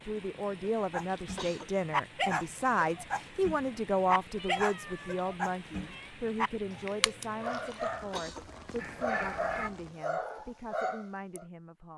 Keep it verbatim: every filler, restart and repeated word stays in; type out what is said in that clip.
through the ordeal of another state dinner, and besides, he wanted to go off to the woods with the old monkey, where he could enjoy the silence of the forest, which seemed like a friend to him because it reminded him of home.